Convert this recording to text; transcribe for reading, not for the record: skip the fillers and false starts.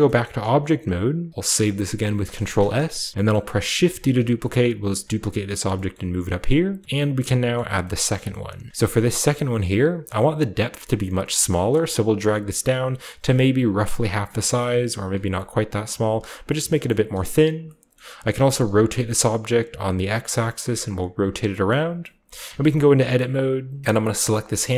Go back to object mode, I'll save this again with Control S, and then I'll press Shift D to duplicate. We'll just duplicate this object and move it up here, and we can now add the second one. So for this second one here, I want the depth to be much smaller, so we'll drag this down to maybe roughly half the size, or maybe not quite that small, but just make it a bit more thin. I can also rotate this object on the X-axis, and we'll rotate it around. And we can go into edit mode, and I'm going to select this hand